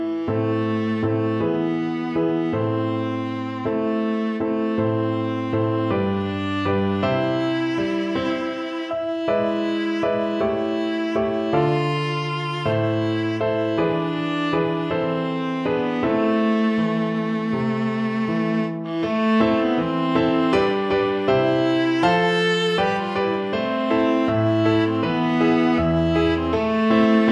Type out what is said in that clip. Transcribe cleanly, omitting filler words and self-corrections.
(no speech)